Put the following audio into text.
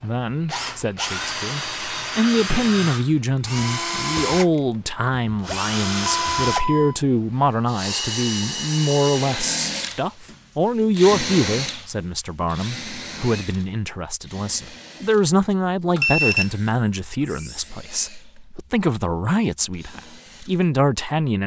"Then," said Shakespeare, "in the opinion of you gentlemen, the old-time lions would appear to modern eyes to be more or less stuff?" "Or New York either," said Mr. Barnum, who had been an interested listener. "There is nothing I'd like better than to manage a theatre in this place. But think of the riots we'd have! Even D'Artagnan